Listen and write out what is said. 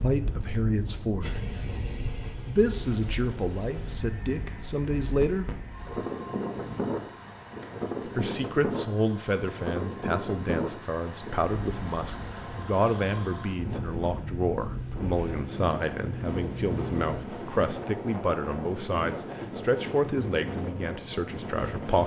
Fight of Harriet's Ford. "This is a cheerful life," said Dick, some days later. Her secrets hold feather fans, tasseled dance cards, powdered with musk, a gaud of amber beads in her locked drawer. Mulligan sighed, and having filled his mouth with a crust thickly buttered on both sides, stretched forth his legs and began to search his trouser pockets.